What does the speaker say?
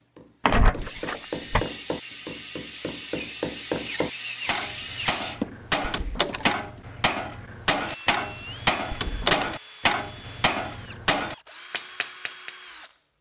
(no speech)